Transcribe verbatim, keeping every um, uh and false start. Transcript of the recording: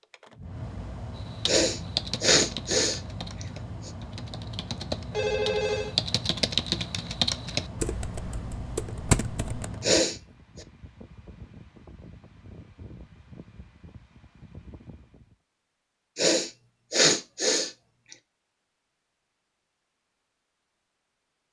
(no speech)